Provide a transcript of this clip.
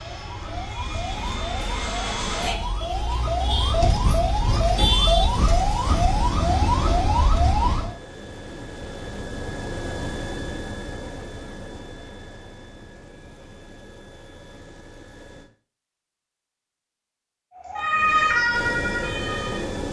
(no speech)